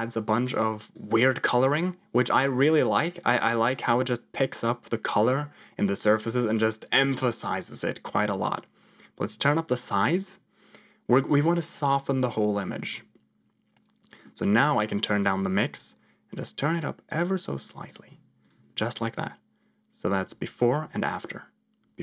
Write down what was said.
adds a bunch of weird coloring, which I really like. I like how it just picks up the color in the surfaces and just emphasizes it quite a lot. Let's turn up the size. We want to soften the whole image. So now I can turn down the mix and just turn it up ever so slightly, just like that. So that's before and after.